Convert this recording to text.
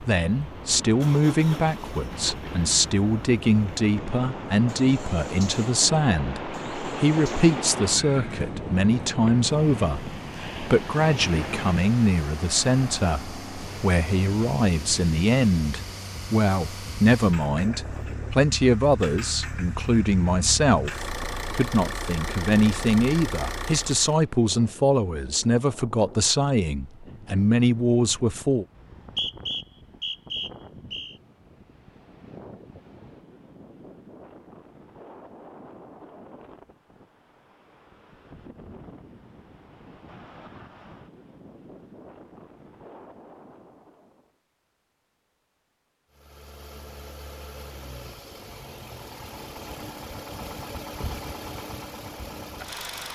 Then, still moving backwards and still digging deeper and deeper into the sand, he repeats the circuit many times over, but gradually coming nearer the centre, where he arrives in the end. Well, never mind. Plenty of others, including myself, could not think of anything either. His disciples and followers never forgot the saying, and many wars were fought.